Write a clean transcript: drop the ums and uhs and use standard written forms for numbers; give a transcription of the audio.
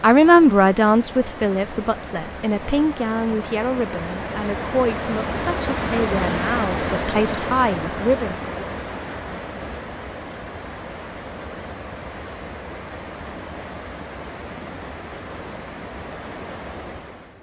I remember I danced with Philip the butler in a pink gown with yellow ribbons and a coif not such as they wear now, but plaited high with ribbons.